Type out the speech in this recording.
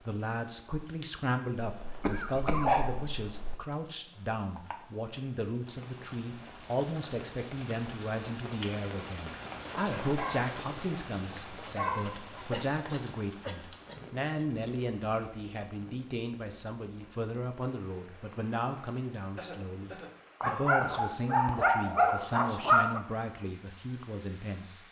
The lads quickly scrambled up and, skulking into the bushes, crouched down, watching the roots of the tree, almost expecting them to rise into the air with him. "I hope Jack Hopkins comes," said Bert, for Jack was a great friend. Nan, Nellie and Dorothy had been detained by somebody further up on the road, but were now coming down slowly. The birds were singing in the trees, the sun was shining brightly, the heat was intense.